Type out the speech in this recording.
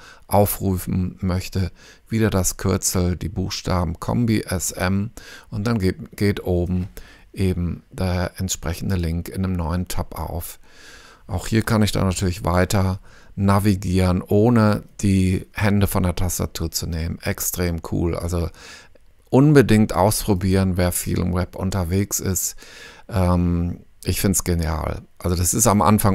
aufrufen möchte, wieder das Kürzel, die Buchstaben Kombi SM und dann geht oben eben der entsprechende Link in einem neuen Tab auf. Auch hier kann ich dann natürlich weiter navigieren, ohne die Hände von der Tastatur zu nehmen. Extrem cool. Also unbedingt ausprobieren, wer viel im Web unterwegs ist. Ich finde es genial. Also das ist am Anfang